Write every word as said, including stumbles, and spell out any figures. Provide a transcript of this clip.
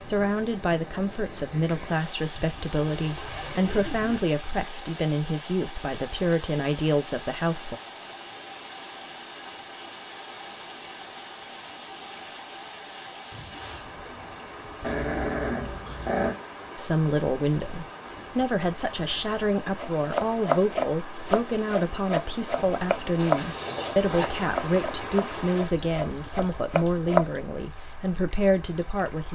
Surrounded by the comforts of middle-class respectability, and profoundly oppressed even in his youth by the Puritan ideals of the household, some little window. Never had such a shattering uproar, all vocal, broken out upon a peaceful afternoon. Edible cat raked Duke's nose again, somewhat more lingeringly, and prepared to depart with